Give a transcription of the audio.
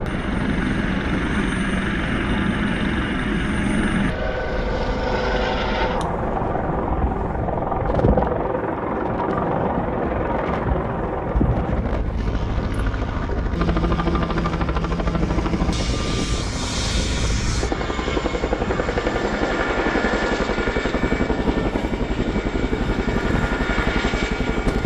(no speech)